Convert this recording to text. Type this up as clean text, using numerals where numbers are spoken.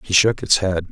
He shook its head.